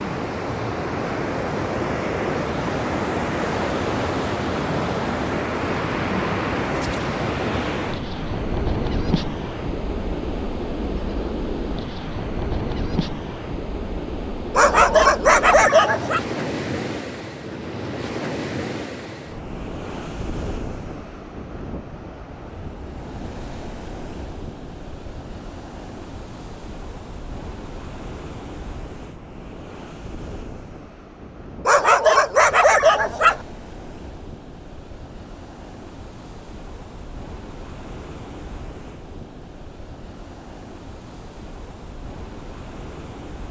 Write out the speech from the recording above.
(no speech)